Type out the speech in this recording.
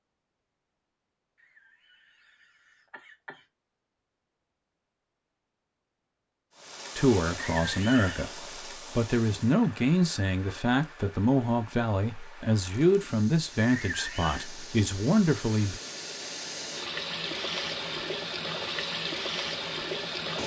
tour across America. But there is no gainsaying the fact that the Mohawk Valley, as viewed from this vantage spot, is wonderfully